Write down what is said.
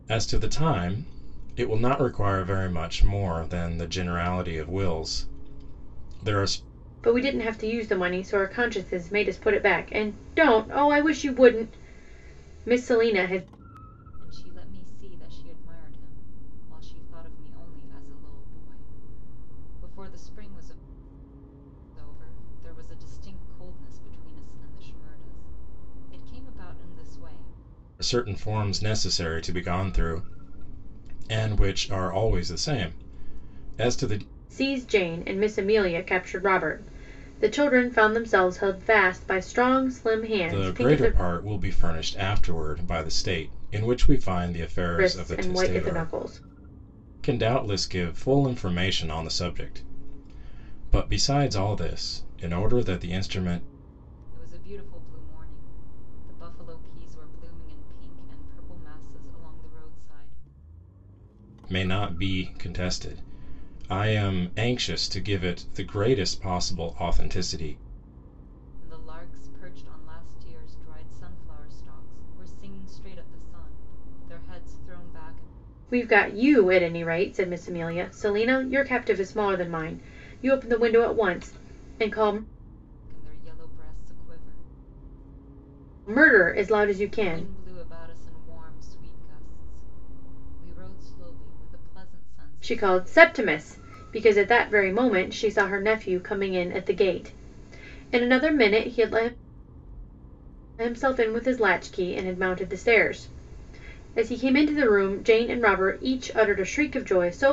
As to the time, it will not require very much more than the generality of wills. But we didn't have to use the money, so our consciences made us put it back. And don't. Oh, I wish you wouldn't. Miss Selina had... And she let me see that she admired him, while she thought of me only as a little boy. Before the spring was over, there was a distinct coldness between us and the Shimerdas. It came about in this way. Certain forms necessary to be gone through, and which are always the same. As to the... seized Jane, and Miss Amelia captured Robert. The children found themselves held fast by strong, slim hands. The greater part will be furnished afterward by the state, in which we find the affairs of the testator. White at the knuckles. Can doubtless give full information on the subject. But besides all this, in order that the instrument... It was a beautiful blue morning. The buffalo peas were blooming in pink and purple masses along the roadside. May not be contested. I am anxious to give it the greatest possible authenticity. The larks, perched on last year's dried sunflower stalks, were singing straight at the sun, their heads thrown back. We've got you, at any rate, said Miss Amelia. Selina, your captive is smaller than mine. You open the window at once, and call... and their yellow breasts a-quiver. Murder as loud as you can. The wind blew about us in warm, sweet gusts. We rode slowly with a pleasant sense. She called Septimus, because at that very moment she saw her nephew coming in at the gate. In another minute he had let himself in with his latchkey and had mounted the stairs. As he came into the room, Jane and Robert each uttered a shriek of joy so